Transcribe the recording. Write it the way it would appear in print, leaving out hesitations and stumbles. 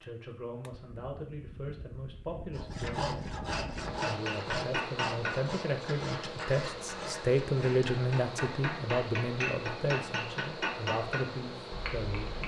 Church of Rome was undoubtedly the first and most populous German. The authentic record attests the state of religion in that city about the middle of the 3rd century, and after the peace,